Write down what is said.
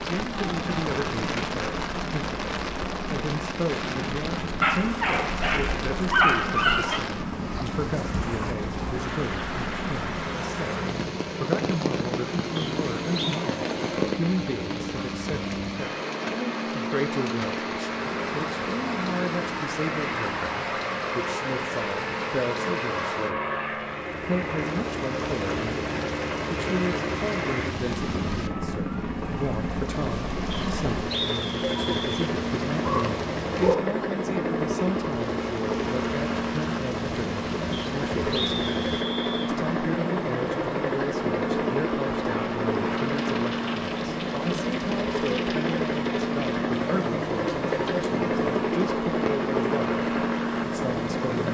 Sempre que a gente vinha da clínica, a gente via sempre dessas coisas que aconteciam. A gente foi pra biblioteca, visitou isso. Sério. Porque lá que eu moro, onde eu tenho que ir embora, antes de manhã, filme inteiro, de 7 great developers, which are much disabled people, which makes their surgery slower. But as much like Poland, which is far greater density makes walk for Tom somewhat more difficult, because he's not easy sometimes to look at him and feel close to him. His tongue peered over the edge of the little switch, ear arched out along with hundreds of electric lights. I sometimes kind of stop the arguing forces, especially when it's like just before it goes dark, and start displaying